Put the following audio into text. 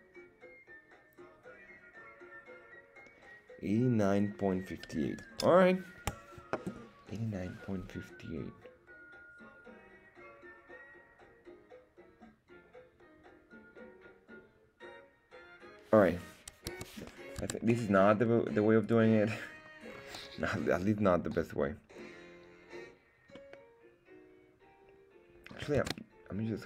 89.58. All right. 89.58. All right. I think this is not the way of doing it. At least not the best way. Actually, I'm just